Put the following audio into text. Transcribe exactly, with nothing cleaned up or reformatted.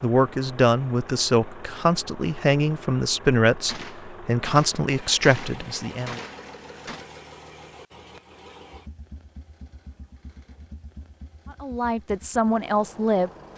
The work is done with the silk constantly hanging from the spinnerets and constantly extracted as the animal. Not a life that someone else lived,